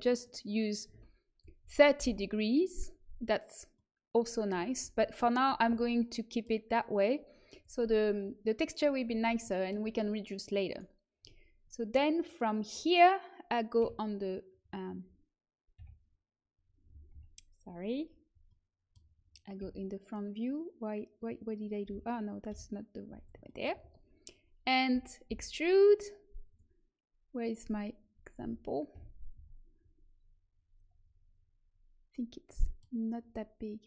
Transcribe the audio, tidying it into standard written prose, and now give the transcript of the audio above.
just use 30 degrees. That's also nice, but for now I'm going to keep it that way, so the texture will be nicer and we can reduce later. So then from here I go on the I go in the front view. What did I do? Oh no, that's not the right way. There, and extrude. Where is my example? I think it's not that big.